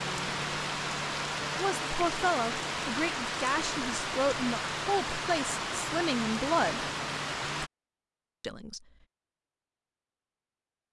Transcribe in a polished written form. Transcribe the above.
It was the poor fellow, a great gash in his throat and the whole place swimming in blood. Shillings.